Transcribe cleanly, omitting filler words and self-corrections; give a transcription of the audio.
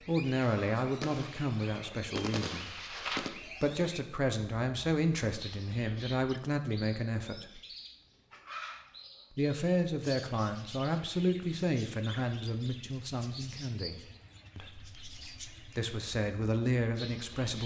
Ordinarily, I would not have come without special reason. But just at present, I am so interested in him that I would gladly make an effort. The affairs of their clients are absolutely safe in the hands of Mitchell, Sons and Candy. This was said with a leer of inexpressible